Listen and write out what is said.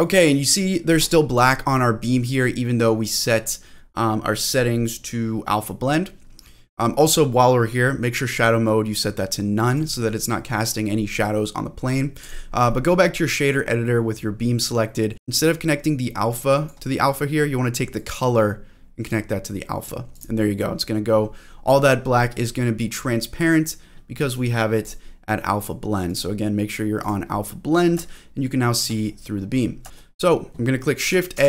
Okay, and you see there's still black on our beam here, even though we set our settings to alpha blend. Also, while we're here, make sure shadow mode, you set that to none so that it's not casting any shadows on the plane. But go back to your shader editor with your beam selected. Instead of connecting the alpha to the alpha here, you want to take the color and connect that to the alpha. And there you go. It's going to go, all that black is going to be transparent because we have it at alpha blend. So again, make sure you're on alpha blend and you can now see through the beam. So I'm going to click Shift A.